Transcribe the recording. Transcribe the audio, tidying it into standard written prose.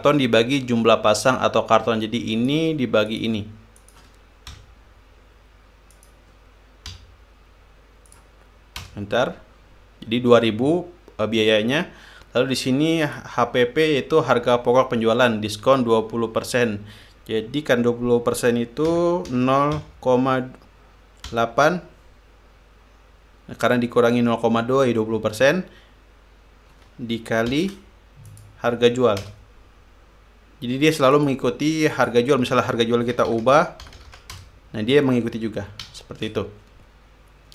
karton dibagi jumlah pasang atau karton. Jadi ini dibagi ini. Bentar. Jadi 2000 biayanya. Lalu di sini HPP yaitu harga pokok penjualan, diskon 20%. Jadi kan 20% itu 0,8. Karena dikurangi 0,2 ya 20% dikali harga jual. Jadi dia selalu mengikuti harga jual. Misalnya harga jual kita ubah, nah dia mengikuti juga seperti itu.